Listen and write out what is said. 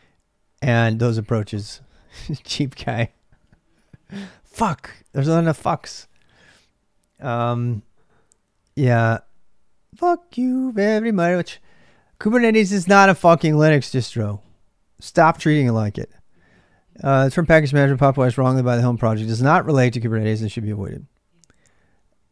And those approaches. Cheap guy. Fuck. There's not enough fucks. Yeah. Fuck you very much. Kubernetes is not a fucking Linux distro. Stop treating it like it. The term package management popularized wrongly by the Helm project does not relate to Kubernetes and should be avoided.